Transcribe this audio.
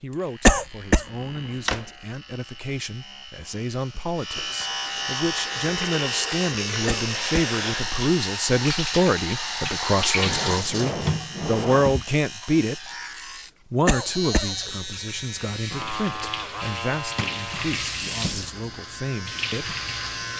He wrote, for his own amusement and edification, essays on politics, of which gentlemen of standing who had been favoured with a perusal said with authority, at the Crossroads Grocery, "The world can't beat it." One or two of these compositions got into print, and vastly increased the author's local fame.